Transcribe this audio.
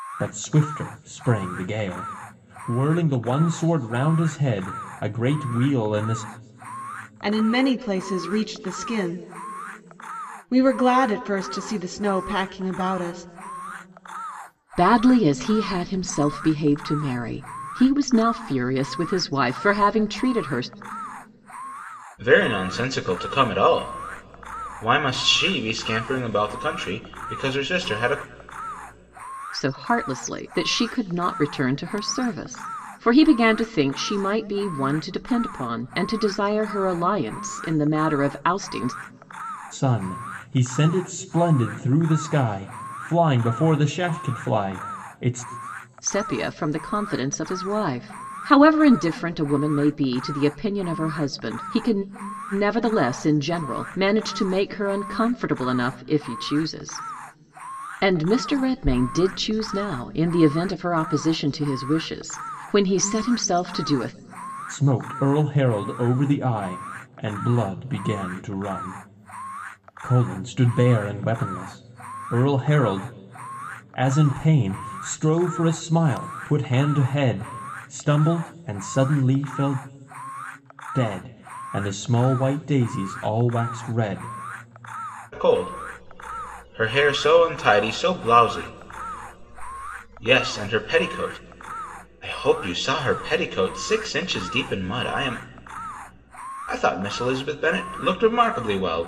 but swifter sprang the gale, whirling the one sword round his head, a great wheel in this, and in many places reached the skin. We were glad at first to see the snow packing about us. Badly as he had himself behaved to Mary, he was now furious with his wife for having treated her. Very nonsensical to come at all. Why must she be scampering about the country because her sister had so heartlessly that she could not return to her service? For he began to think she might be one to depend upon, and to desire her alliance in the matter of ousting. Sun, he sent it splendid through the sky, flying before the shaft could fly. It's Sepia from the confidence of his wife. However indifferent a woman may be to the opinion of her husband, he can nevertheless, in general, manage to make her uncomfortable enough if he chooses. And Mr. Redmain did choose now, in the event of her opposition to his wishes, when he set himself to do it. Smote Earl Harold over the eye, and blood began to run. Colin stood bare and weaponless. Earl Harold, as in pain, strove for a smile, put hand to head, stumbled, and suddenly fell dead, and the small white daisies all waxed red. Cold. Her hair so untidy, so blousy. Yes, and her petticoat. I hope you saw her petticoat 6 inches deep in mud. I thought Miss Elizabeth Bennet looked remarkably well.